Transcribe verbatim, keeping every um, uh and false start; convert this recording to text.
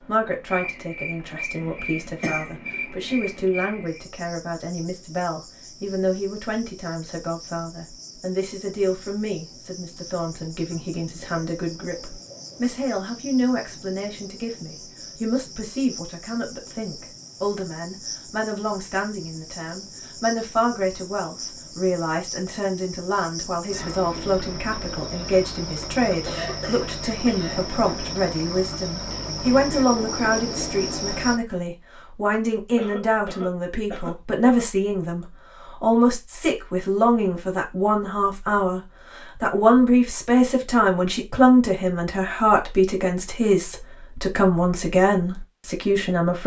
Margaret tried to take an interest in what pleased her father, but she was too languid to care about any Mister Bell, even though he were twenty times her godfather. "And this is a deal from me," said Mr. Thornton, giving Higgins' hand a good grip. "Miss Hale, have you no explanation to give me? You must perceive what I cannot but think. Older men, men of long standing in the town, men of far greater wealth, realised and turned into land while his was all floating capital engaged in his trade, looked to him for prompt, ready wisdom. He went along the crowded streets mechanically, winding in and out among the people, but never seeing them, almost sick with longing for that one half hour, that one brief space of time when she clung to him and her heart beat against his, to come once again. Execution, I'm afraid